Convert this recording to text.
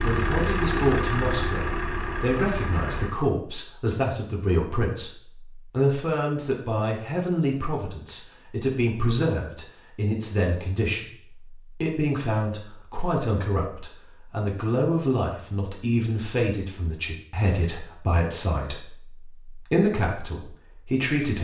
When the body was brought to Moscow, they recognized the corpse as that of the real prince, and affirmed that by heavenly providence it had been preserved in its then condition, it being found quite uncorrupt, and the glow of life not even faded from the cheek, headed by its side. In the capital he treated